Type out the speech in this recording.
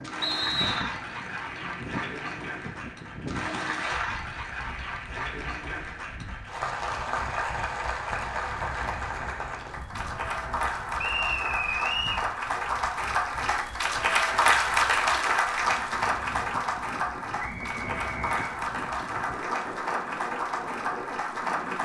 (no speech)